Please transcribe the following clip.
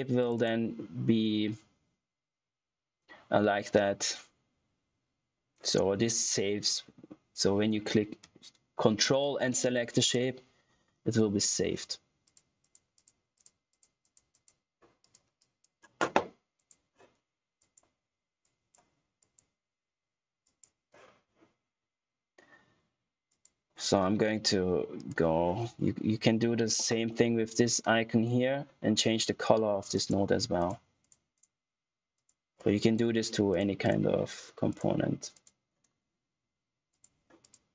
it will then be like that. So this saves. So when you click Control and select the shape, it will be saved. So I'm going to go, you can do the same thing with this icon here and change the color of this node as well. So you can do this to any kind of component.